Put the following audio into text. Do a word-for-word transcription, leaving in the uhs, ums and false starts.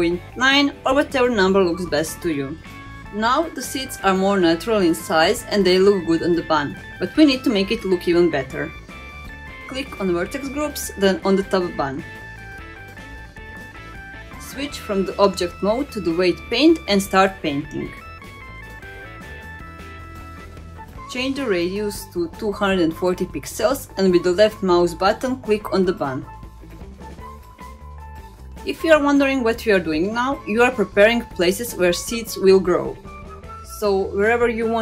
nine or whatever number looks best to you. Now the seeds are more natural in size and they look good on the bun, but we need to make it look even better. Click on vertex groups, then on the top bun. Switch from the object mode to the weight paint and start painting. Change the radius to two hundred forty pixels and with the left mouse button click on the bun. If you are wondering what you are doing now, you are preparing places where seeds will grow. So wherever you want